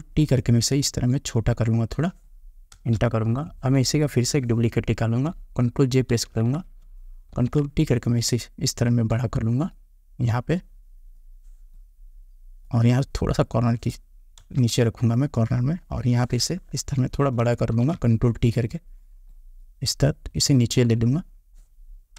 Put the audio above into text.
T करके मैं इसे इस तरह में छोटा करूँगा, थोड़ा इंटा करूँगा। अब मैं इसे का फिर से एक डुप्लीकेट निकालूंगा, कंट्रोल जे प्रेस करूँगा, कंट्रोल टी करके मैं इसे इस तरह में बड़ा कर लूँगा यहाँ पे, और यहाँ थोड़ा सा कॉर्नर की नीचे रखूँगा मैं कॉर्नर में, और यहाँ पे इसे इस तरह में थोड़ा बड़ा कर लूँगा, कंट्रोल टी करके इस तरह इसे नीचे ले लूँगा।